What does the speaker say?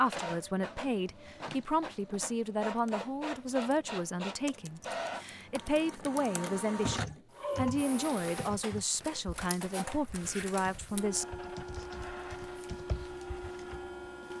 Afterwards, when it paid, he promptly perceived that upon the whole it was a virtuous undertaking. It paved the way of his ambition, and he enjoyed also the special kind of importance he derived from this